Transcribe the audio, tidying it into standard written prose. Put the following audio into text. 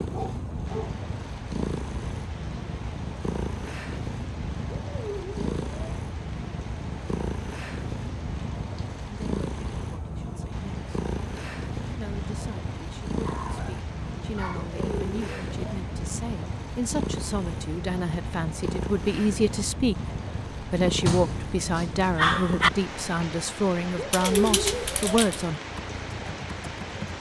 In such a solitude, Anna had fancied it would be easier to speak, but as she walked beside Darren, who had a deep, soundless flooring of brown moss, the words on